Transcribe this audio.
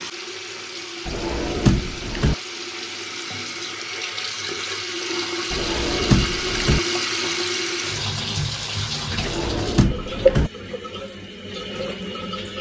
(no speech)